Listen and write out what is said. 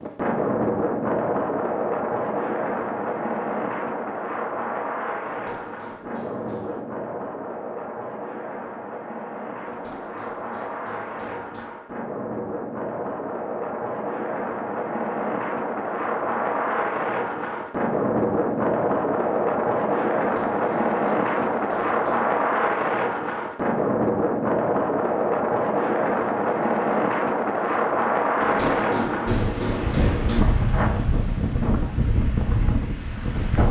(no speech)